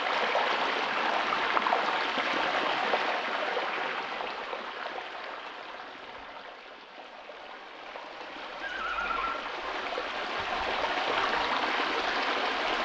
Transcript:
(no speech)